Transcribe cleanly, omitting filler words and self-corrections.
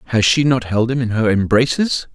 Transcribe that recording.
Has she not held him in her embraces?